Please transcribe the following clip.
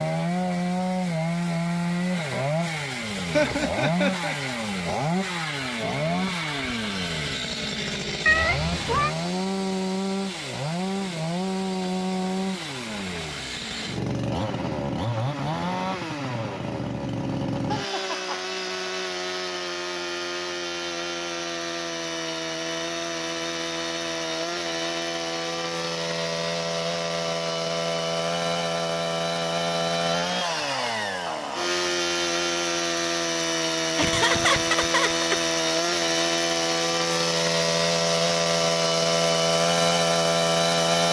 (no speech)